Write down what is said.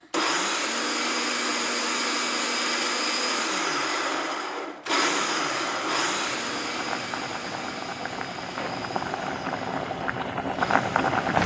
(no speech)